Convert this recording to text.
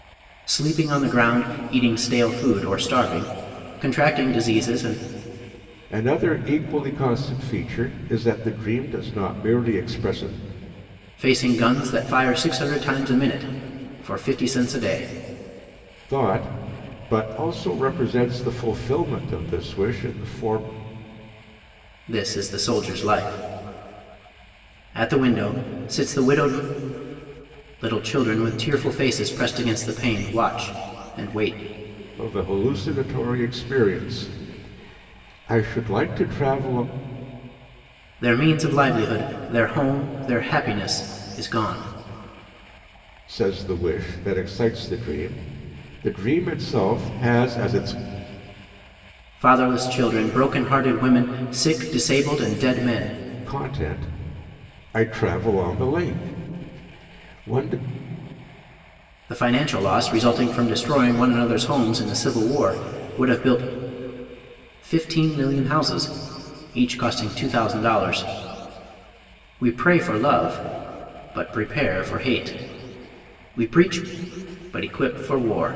sleeping on the ground, eating stale food, or starving, contracting diseases and... Another equally constant feature is that the dream does not merely express it. Facing guns that fire 600 times a minute for 50 cents a day. Thought, but also represents the fulfillment of this wish in the form... This is the soldier's life. At the window sits the widowed... Little children with tearful faces pressed against the pane watch and wait. Of a hallucinatory experience. I should like to travel... Their means of livelihood, their home, their happiness is gone. Says the wish that excites the dream. The dream itself has as its... Fatherless children, broken-hearted women, sick, disabled, and dead men. Content. I travel on the lake. The financial loss resulting from destroying one another's homes in the Civil War would have built 15 million houses, each costing $2,000. We pray for love, but prepare for hate. We preach, but equip for war.